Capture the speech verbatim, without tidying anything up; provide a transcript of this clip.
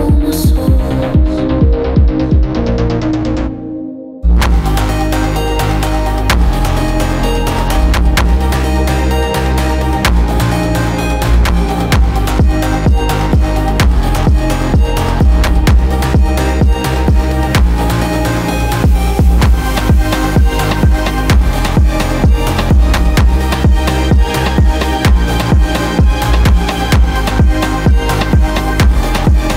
(no speech)